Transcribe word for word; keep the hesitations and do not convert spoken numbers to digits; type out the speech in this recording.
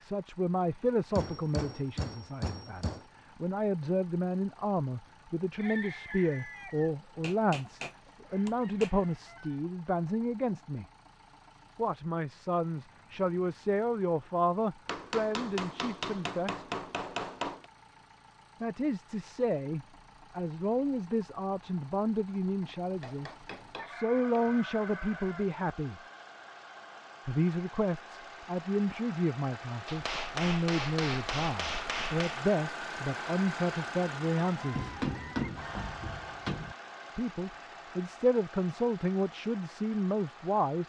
Such were my philosophical meditations as I advanced, when I observed a man in armour, with a tremendous spear, or, or lance, and mounted upon a steed, advancing against me. What, my sons, shall you assail your father, friend, and chief confessor? That is to say, as long as this arch and bond of union shall exist, so long shall the people be happy. For these requests, at the entreaty of my council, I made no reply, or at best but unsatisfactory answers. People, instead of consulting what should seem most wise,